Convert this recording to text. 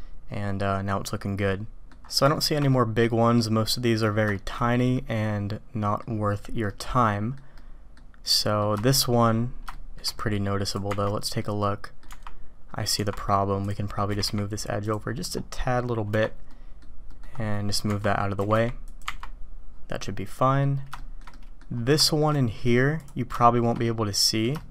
and now it's looking good. So I don't see any more big ones. Most of these are very tiny and not worth your time. So this one is pretty noticeable though. Let's take a look. I see the problem. We can probably just move this edge over just a tad little bit and just move that out of the way. That should be fine. This one in here you probably won't be able to see,